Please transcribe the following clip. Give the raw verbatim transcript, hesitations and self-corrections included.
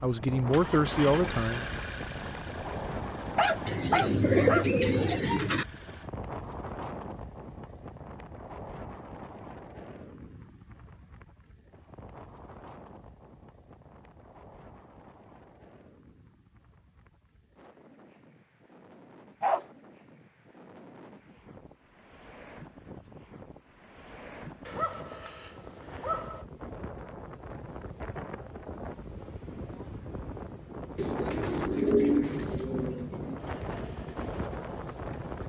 I was getting more thirsty all the time.